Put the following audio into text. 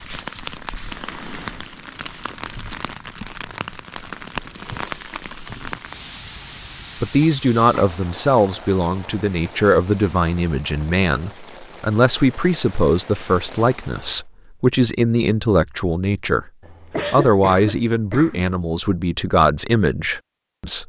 But these do not of themselves belong to the nature of the divine image in man, unless we presuppose the first likeness, which is in the intellectual nature. Otherwise, even brute animals would be to God's image.